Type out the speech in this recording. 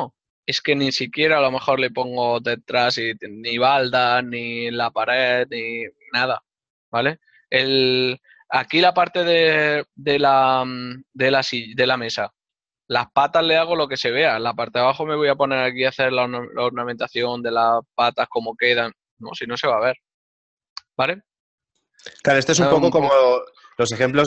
es que ni siquiera a lo mejor le pongo detrás ni balda, ni la pared, ni nada, ¿vale? Aquí la parte de la mesa, las patas le hago lo que se vea. En la parte de abajo me voy a poner aquí a hacer la ornamentación de las patas, como quedan. No, si no se va a ver, ¿vale? Claro, esto es un poco como los ejemplos